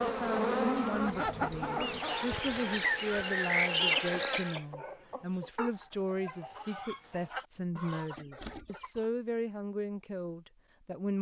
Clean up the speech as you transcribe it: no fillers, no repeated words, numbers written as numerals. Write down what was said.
Family One Victory. This was a history of the lives of great criminals and was full of stories of secret thefts and murders. I was so very hungry and cold that when